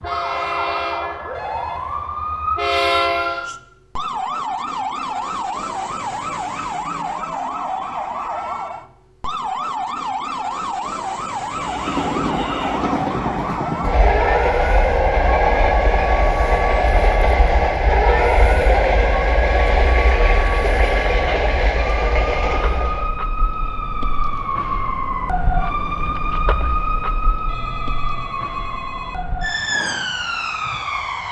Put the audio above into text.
(no speech)